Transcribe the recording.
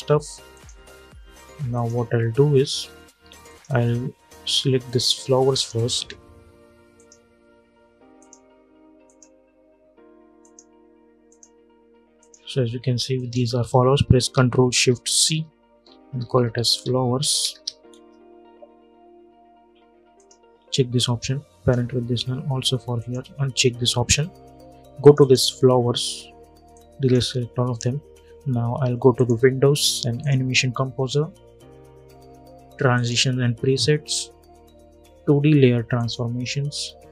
up. Now what I'll do is I'll select this flowers first. So as you can see, these are flowers. Press Ctrl+Shift+C and call it as flowers. Check this option, parent with this none. Also for here, uncheck this option. Go to this flowers, delete select all of them. Now I'll go to the Windows and Animation Composer, Transition and Presets, 2D Layer Transformations,